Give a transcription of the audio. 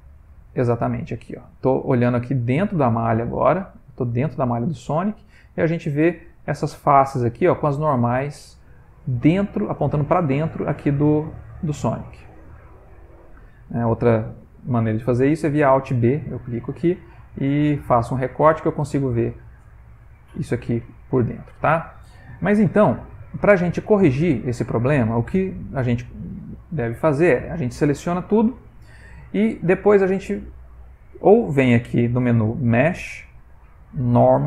Exatamente aqui, ó. Estou olhando aqui dentro da malha agora, estou dentro da malha do Sonic, e a gente vê essas faces aqui, ó, com as normais dentro, apontando para dentro aqui do Sonic. Outra maneira de fazer isso é via Alt B, eu clico aqui e faço um recorte que eu consigo ver isso aqui por dentro, tá? Mas então, para a gente corrigir esse problema, o que a gente deve fazer é, a gente seleciona tudo e depois a gente ou vem aqui no menu Mesh, Normal,